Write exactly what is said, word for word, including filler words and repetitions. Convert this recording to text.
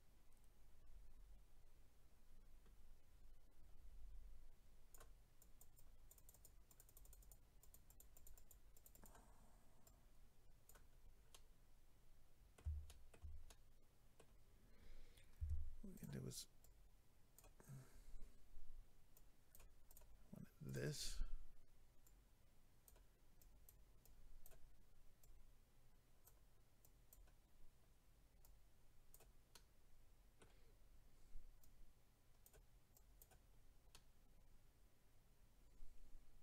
What we can do is this.